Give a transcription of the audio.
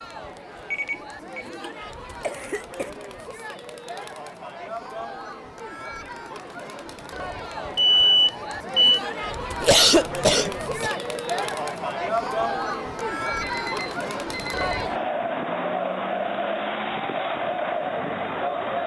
(no speech)